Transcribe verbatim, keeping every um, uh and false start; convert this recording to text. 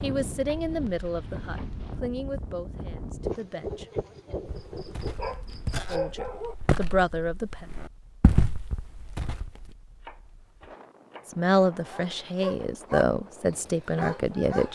He was sitting in the middle of the hut, clinging with both hands to the bench. Soldier, the brother of the peasant. Smell of the fresh hay is, though, said Stepan Arkadyevitch.